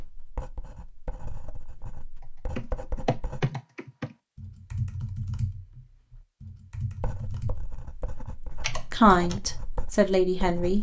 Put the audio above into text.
"Kind," said Lady Henry.